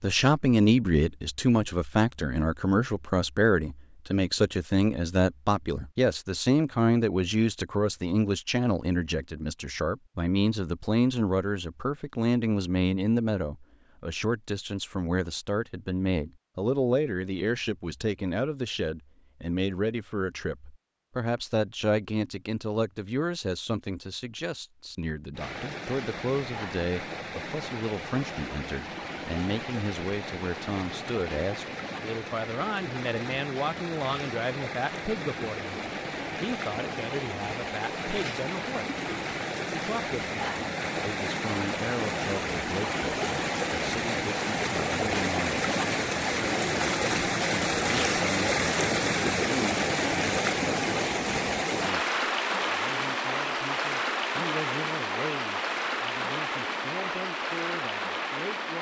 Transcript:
The shopping inebriate is too much of a factor in our commercial prosperity to make such a thing as that popular. Yes, the same kind that was used to cross the English Channel, interjected Mr. Sharp. By means of the planes and rudders, a perfect landing was made in the meadow, a short distance from where the start had been made. A little later, the airship was taken out of the shed and made ready for a trip. Perhaps that gigantic intellect of yours has something to suggest, sneered the doctor. Toward the close of the day, a fussy little Frenchman entered, and making his way to where Tom stood, asked, a little farther on, he met a man walking along and driving a fat pig before him. He thought it better to have a fat pig than a horse. He talked with him. It was from an arrow club of Lakeville, a city distant about 40 miles. He was in a rage and began to stamp and scold at a great